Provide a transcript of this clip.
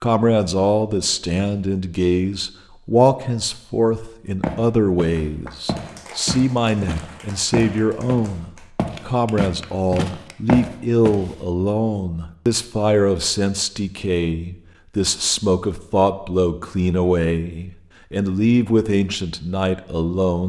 Comrades all that stand and gaze, walk henceforth in other ways. See my neck and save your own. Comrades all, leave ill alone. This fire of sense decay, this smoke of thought blow clean away, and leave with ancient night alone